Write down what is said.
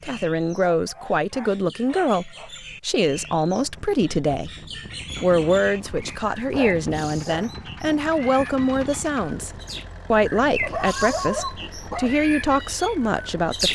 Catherine grows quite a good-looking girl. She is almost pretty today, were words which caught her ears now and then, and how welcome were the sounds. Quite like, at breakfast, to hear you talk so much about the